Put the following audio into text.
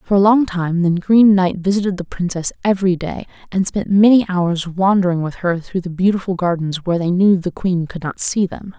For a long time, the Green Knight visited the princess every day and spent many hours wandering with her through the beautiful gardens where they knew the queen could not see them.